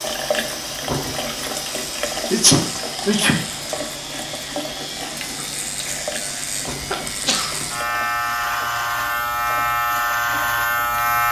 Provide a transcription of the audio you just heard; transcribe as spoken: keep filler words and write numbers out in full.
It's, it's.